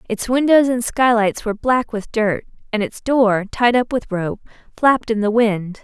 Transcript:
Its windows and skylights were black with dirt, and its door, tied up with rope, flapped in the wind.